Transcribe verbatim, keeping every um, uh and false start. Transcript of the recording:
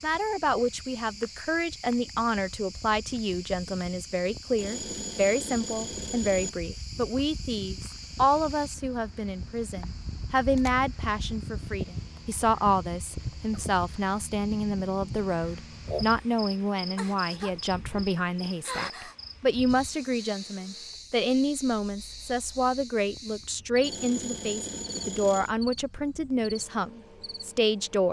matter about which we have the courage and the honor to apply to you, gentlemen, is very clear, very simple, and very brief. But we thieves, all of us who have been in prison, have a mad passion for freedom. He saw all this, himself now standing in the middle of the road, not knowing when and why he had jumped from behind the haystack. But you must agree, gentlemen, that in these moments, Sesoi the Great looked straight into the face of the door on which a printed notice hung, Stage Door.